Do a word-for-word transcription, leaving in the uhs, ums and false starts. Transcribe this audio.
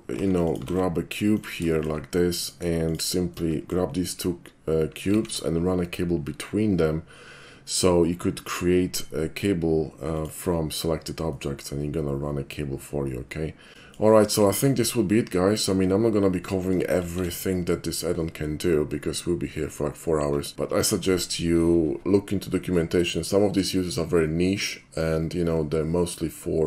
you know, grab a cube here like this and simply grab these two uh, cubes and run a cable between them. So you could create a cable uh, from selected objects, and you're gonna run a cable for you, okay? Alright, so I think this will be it, guys. I mean, I'm not gonna be covering everything that this add-on can do, because we'll be here for like four hours. But I suggest you look into documentation. Some of these uses are very niche, and you know, they're mostly for